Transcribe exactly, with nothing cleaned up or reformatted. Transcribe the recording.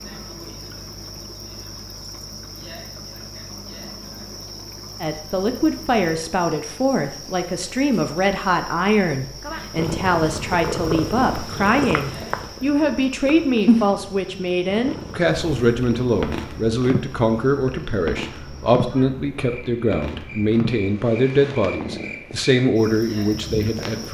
The liquid fire spouted forth like a stream of red-hot iron, and Talus tried to leap up, crying, "You have betrayed me, false witch maiden." Castle's regiment alone, resolute to conquer or to perish, obstinately kept their ground, and maintained by their dead bodies the same order in which they had at